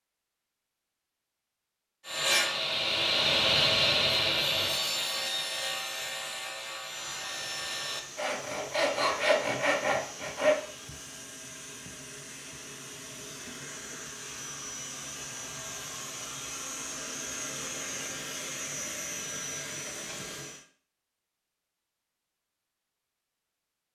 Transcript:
(no speech)